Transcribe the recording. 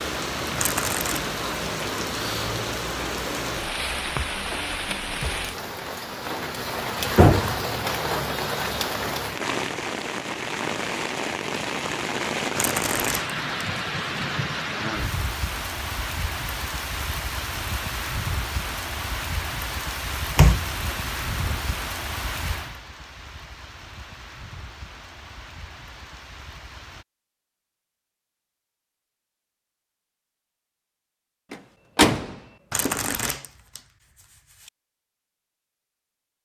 (no speech)